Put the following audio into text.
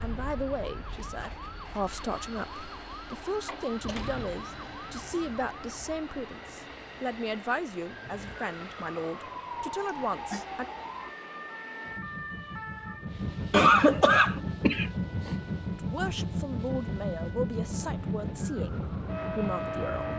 And by the way," she said, half starting up, "the first thing to be done is to see about this same Prudence. Let me advise you, as a friend, my lord, to tell at once and worshipful Lord Mayor will be a sight worth seeing," remarked the Earl.